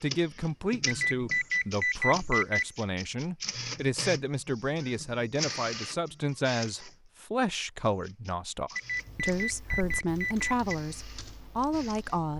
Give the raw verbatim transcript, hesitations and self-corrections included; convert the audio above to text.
To give completeness to the proper explanation, it is said that Mister Brandeis had identified the substance as flesh-colored nostoc. Hunters, herdsmen, and travelers, all alike awed